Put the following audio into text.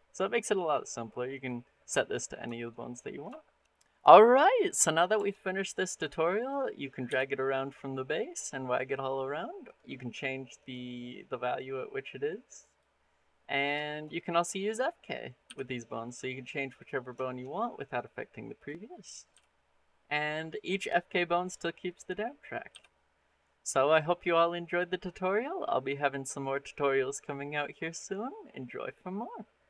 So it makes it a lot simpler. You can set this to any of the ones that you want. Alright, so now that we've finished this tutorial, you can drag it around from the base and wag it all around. You can change the value at which it is. And you can also use FK with these bones, so you can change whichever bone you want without affecting the previous. And each FK bone still keeps the damp track. So I hope you all enjoyed the tutorial. I'll be having some more tutorials coming out here soon. Enjoy for more.